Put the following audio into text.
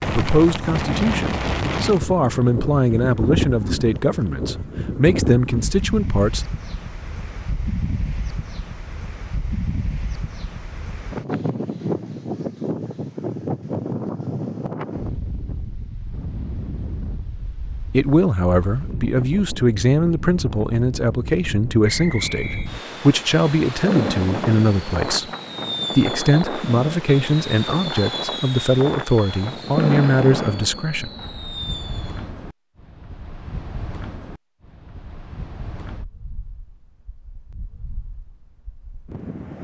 The proposed constitution, so far from implying an abolition of the state governments, makes them constituent parts It will, however, be of use to examine the principle in its application to a single state, which shall be attended to in another place. The extent, modifications, and objects of the federal authority are mere matters of discretion.